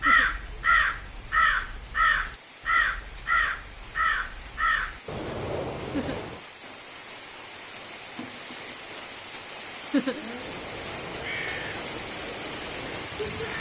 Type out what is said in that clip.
(no speech)